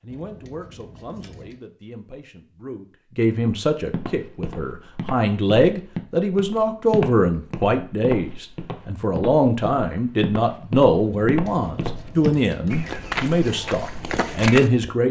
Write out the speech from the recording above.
and he went to work so clumsily that the impatient brute gave him such a kick with her hind leg that he was knocked over and quite dazed, and for a long time did not know where he was. To an inn he made a stop, and in his great